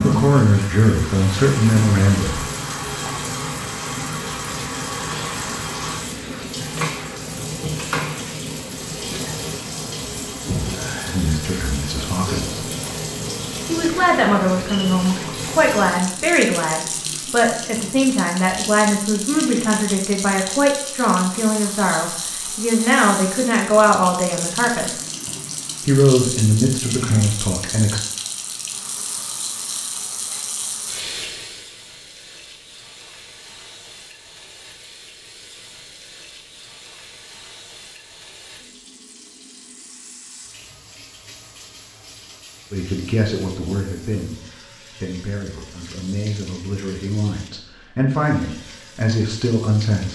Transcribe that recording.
The coroner's jury found certain memoranda. Mr. and Mrs. Hawkins. He was glad that Mother was coming home. Quite glad. Very glad. But at the same time, that gladness was rudely contradicted by a quite strong feeling of sorrow, because now they could not go out all day on the carpet. He rose in the midst of the Colonel's talk and But he could guess at what the word had been, getting buried under a maze of obliterating lines. And finally, as if still unsatisfied,